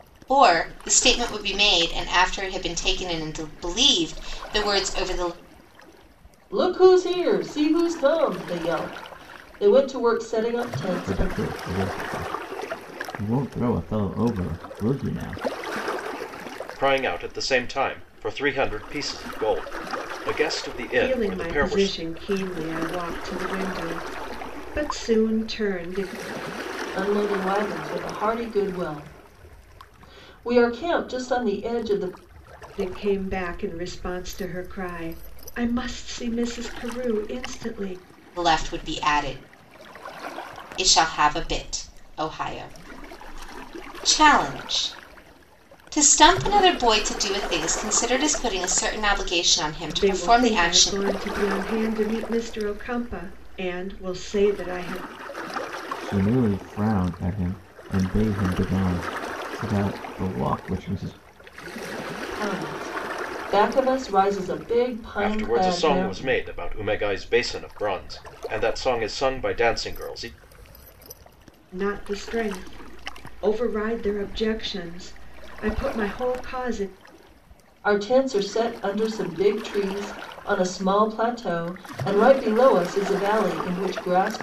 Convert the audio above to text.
Or the statement would be made, and after it had been taken in and believed, the words over the... "Look who's here! See who's come!" they yelled. They went to work setting up tents. You won't throw a fellow over, will you now? Crying out at the same time for 300 pieces of gold. A guest of the inn where the pair were... Feeling my position keenly, I walked to the window, but soon turned, unloading wagons with a hearty goodwill. "We are camped just on the edge of the..." Then came back in response to her cry. "I must see Mrs. Carew instantly." The left would be added. It shall have a bit. Ohio. Challenge. To stump another boy to do a thing is considered as putting a certain obligation on him to perform the action. I'm going to be on hand to meet Mr. Okampa, and will say that I have... She merely frowned at him and bade him begone, so that the walk which Mrs. Back of us rises a big pine. Afterwards a song was made about Umegai's basin of bronze, and that song is sung by dancing girls. Not the strength. Override their objections. I put my whole cause in. Our tents are set under some big trees on a small plateau, and right below us is a valley in which grass